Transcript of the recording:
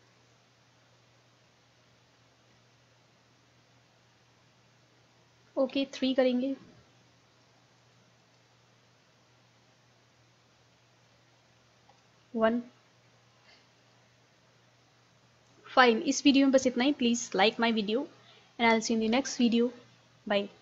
Okay 3 करेंगे। One fine. इस video में बस इतना ही। Please like my video and I will see in the next video. Bye.